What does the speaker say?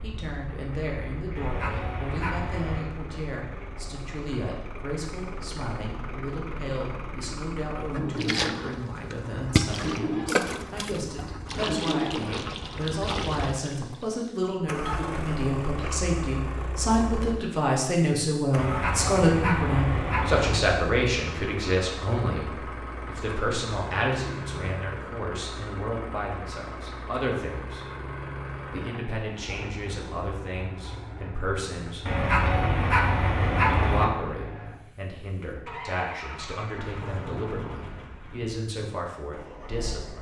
He turned, and there, in the doorway, holding back the hanging portiere, stood Juliet, graceful, smiling, a little pale, he slowed down over to the flickering light of the inside. I guessed it. That is why I came. That is also why I sent a pleasant little note to the Committee on Public Safety, signed with a device they know so well, Scarlet Pimpernel. Such a separation could exist only if the personal attitudes ran their course in the world by themselves. Other things, the independent changes of other things and persons, cooperate and hinder to actions to undertake them deliberately. It is insofar forth discipline.